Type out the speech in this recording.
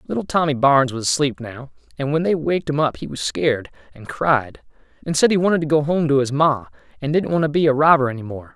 Little Tommy Barnes was asleep now, and when they waked him up, he was scared and cried, and said he wanted to go home to his ma and didn't want to be a robber anymore.